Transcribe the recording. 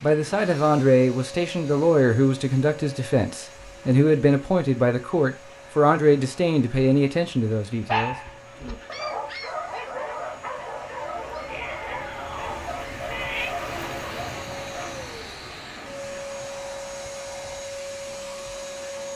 By the side of Andre was stationed the lawyer who was to conduct his defense, and who had been appointed by the court, for Andre disdained to pay any attention to those details.